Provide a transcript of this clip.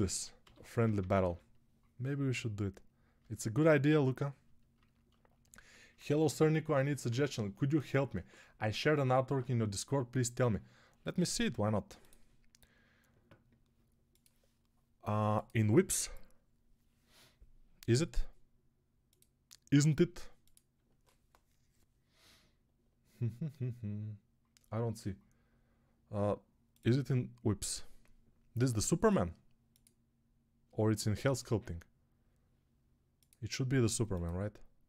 this friendly battle. Maybe we should do it. It's a good idea, Luca. Hello, Sir Nico, I need suggestion. Could you help me? I shared an artwork in your Discord, please tell me. Let me see it, why not? In whips? Is it? Isn't it? I don't see. Is it in whips? This is the Superman? Or it's in Hell Sculpting? It should be the Superman, right?